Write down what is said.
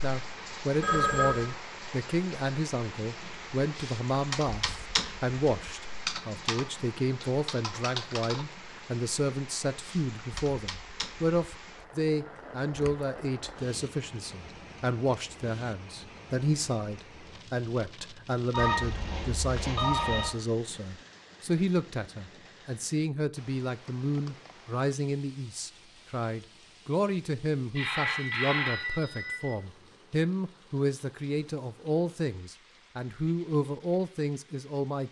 Now, when it was morning, the king and his uncle went to the hammam bath and washed, after which they came forth and drank wine, and the servants set food before them, whereof they and Julnar ate their sufficiency, and washed their hands. Then he sighed, and wept, and lamented, reciting these verses also. So he looked at her, and seeing her to be like the moon rising in the east, cried, Glory to him who fashioned yonder perfect form, him who is the creator of all things, and who over all things is almighty.